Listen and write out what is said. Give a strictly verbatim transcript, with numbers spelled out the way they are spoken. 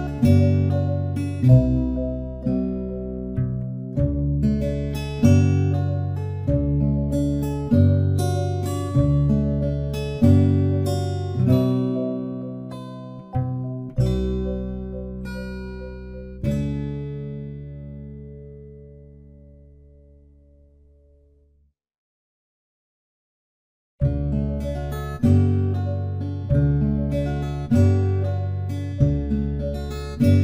(no speech)